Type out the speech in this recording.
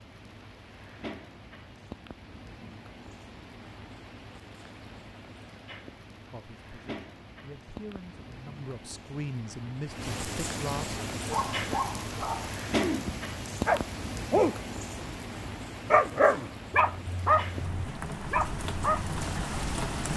The appearance of a number of screens in the midst of thick grass.